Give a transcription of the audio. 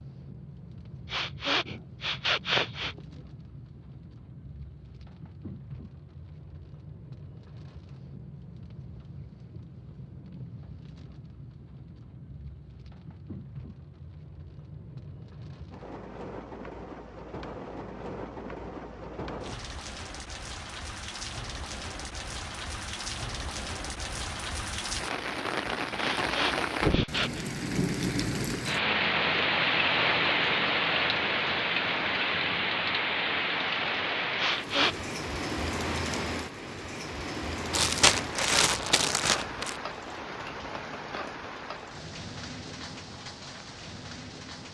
(no speech)